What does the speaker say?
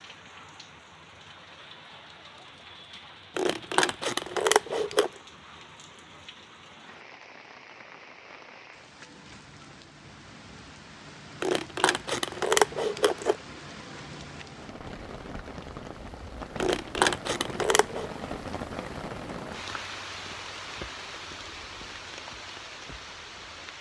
(no speech)